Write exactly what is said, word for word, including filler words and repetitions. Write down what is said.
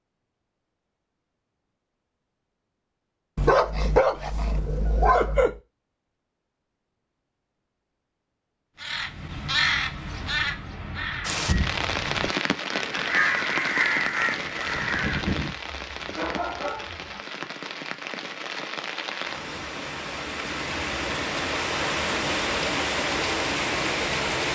(no speech)